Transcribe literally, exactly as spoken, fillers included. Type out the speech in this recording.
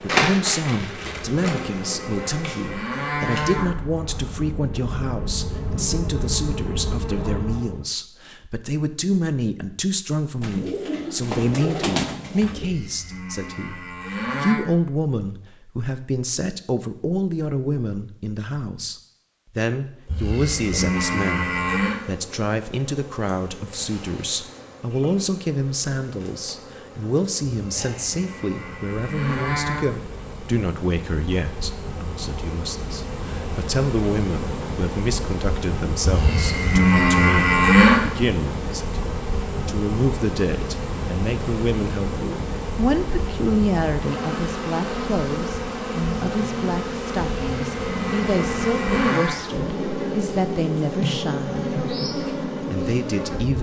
Your own son, Telemachus, will tell you that I did not want to frequent your house and sing to the suitors after their meals, but they were too many and too strong for me, so they made me. Make haste, said he. You old woman, who have been set over all the other women in the house. Then Ulysses and his men let drive into the crowd of suitors. I will also give him sandals, and will see him sent safely wherever he wants to go. Do not wake her yet, answered Ulysses, but tell the women who have misconducted themselves to come to me. Begin, said he, to remove the dead, and make the women help you. One peculiarity of his black clothes and of his black stockings, be they silk or worsted, is that they never shine. And they did even